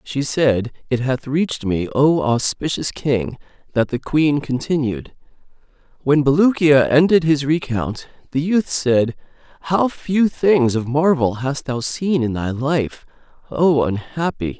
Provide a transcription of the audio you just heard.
She said, It hath reached me, O auspicious king, that the queen continued. When Bulukiya ended his recount, the youth said, How few things of marvel hast thou seen in thy life, O unhappy!